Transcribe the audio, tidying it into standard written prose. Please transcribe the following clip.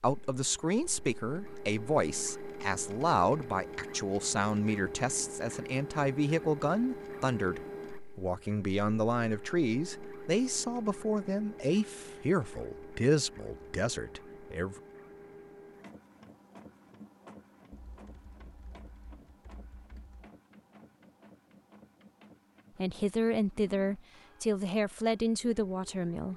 Out of the screen speaker, a voice, as loud by actual sound meter tests as an anti-vehicle gun, thundered. Walking beyond the line of trees, they saw before them a fearful, dismal desert. And hither and thither, till the hare fled into the watermill.